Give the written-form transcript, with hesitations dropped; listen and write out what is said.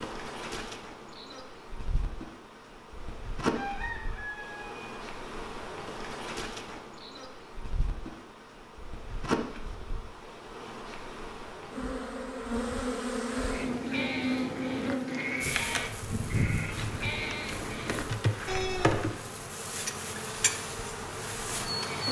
(no speech)